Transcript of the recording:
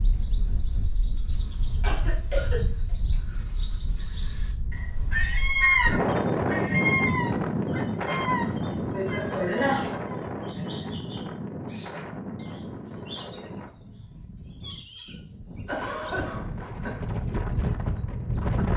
(no speech)